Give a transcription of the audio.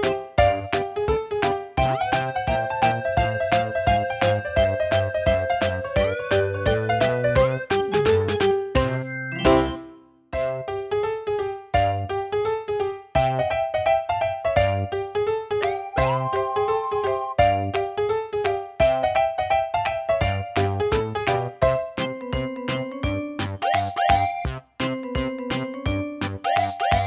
(no speech)